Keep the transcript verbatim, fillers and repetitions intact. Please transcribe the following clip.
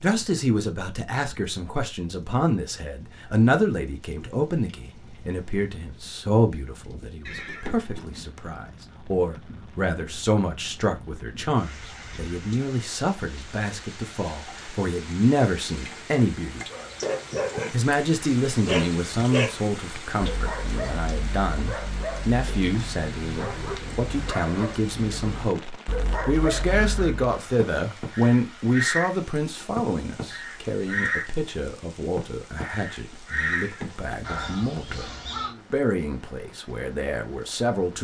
Just as he was about to ask her some questions upon this head, another lady came to open the gate and appeared to him so beautiful that he was perfectly surprised, or rather so much struck with her charms that he had nearly suffered his basket to fall, for he had never seen any beauty. His Majesty listened to me with some sort of comfort, and when I had done, "Nephew," said he, "what you tell me gives me some hope. We were scarcely got thither when we saw the prince following us, carrying a pitcher of water, a hatchet, and a little bag of mortar, burying place where there were several